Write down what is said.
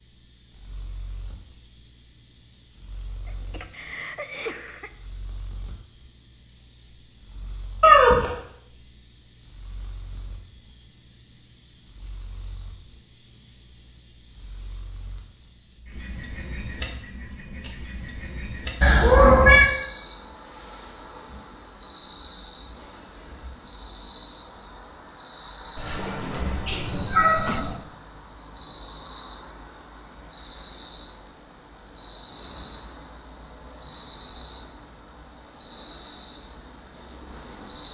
(no speech)